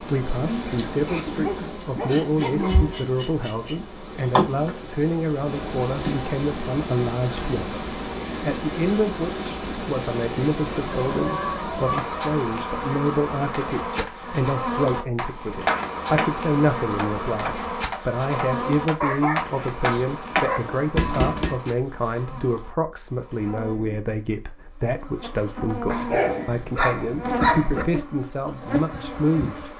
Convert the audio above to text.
We passed through several streets of more or less considerable houses, and at last, turning around a corner, we came upon a large field, at the end of which was a magnificent building of a strange but noble architecture and of great antiquity. I could say nothing in reply, but I have ever been of opinion that the greater part of mankind do approximately know where they get that which does them good. My companions, who professed themselves much moved